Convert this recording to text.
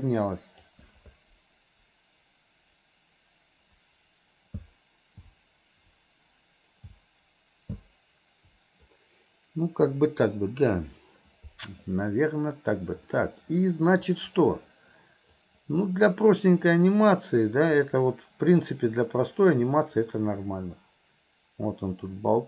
поднялась. Ну, как бы так бы, да. Наверное, так бы. Так, и значит что? Ну, для простенькой анимации, да, это вот, в принципе, для простой анимации это нормально. Вот он тут болтает.